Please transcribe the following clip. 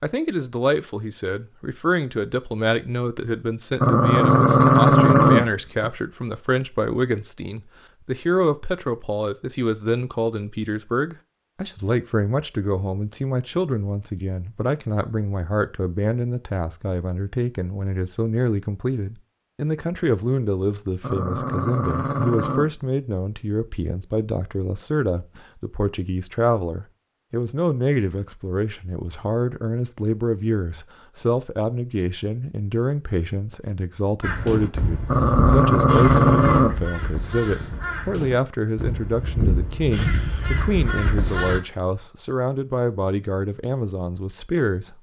"I think it is delightful," he said, referring to a diplomatic note that had been sent to Vienna with some Austrian banners captured from the French by Wittgenstein, the hero of Petropol, as he was then called in Petersburg. "I should like very much to go home and see my children once again, but I cannot bring my heart to abandon the task I have undertaken when it is so nearly completed." In the country of Lunda lives the famous Cazembe, who was first made known to Europeans by Dr. Lacerda, the Portuguese traveller. It was no negative exploration, it was hard, earnest labor of years, self-abnegation, enduring patience, and exalted fortitude, such as ordinary men fail to exhibit. Shortly after his introduction to the king, the queen entered the large house, surrounded by a bodyguard of Amazons with spears.